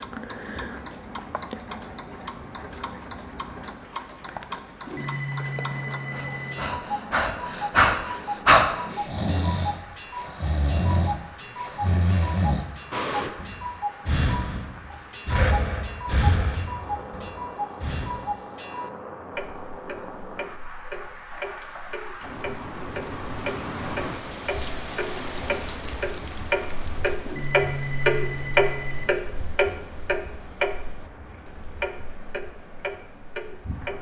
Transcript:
(no speech)